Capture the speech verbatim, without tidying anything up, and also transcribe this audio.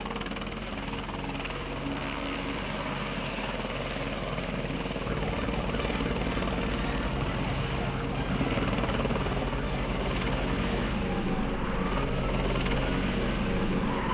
(no speech)